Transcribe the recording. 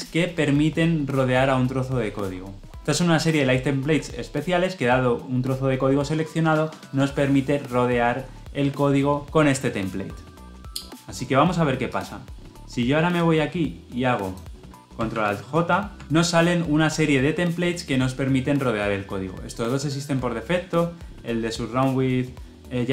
que permiten rodear a un trozo de código. Estas son una serie de live templates especiales que, dado un trozo de código seleccionado, nos permite rodear el código con este template. Así que vamos a ver qué pasa. Si yo ahora me voy aquí y hago Control-Alt-J, nos salen una serie de templates que nos permiten rodear el código. Estos dos existen por defecto, el de Surround with